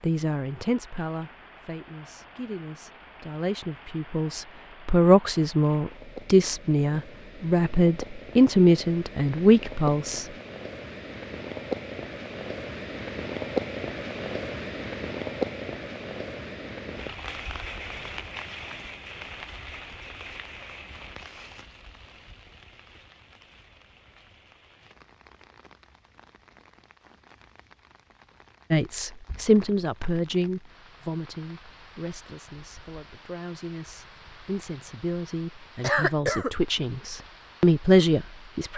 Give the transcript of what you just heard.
These are intense pallor, faintness, giddiness, dilation of pupils, paroxysmal dyspnea, rapid, intermittent and weak pulse. Symptoms are purging, vomiting, restlessness followed by drowsiness, insensibility and convulsive twitchings. Hemiplegia is